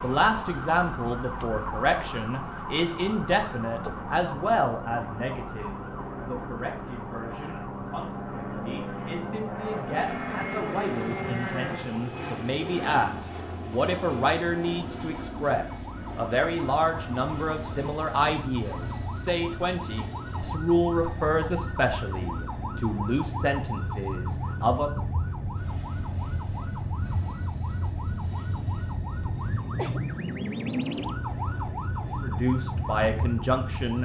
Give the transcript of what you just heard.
The last example before correction is indefinite as well as negative. The corrected version, consequently, is simply a guess at the writer's intention. It may be asked, what if a writer needs to express a very large number of similar ideas, say 20? This rule refers especially to loose sentences of a produced by a conjunction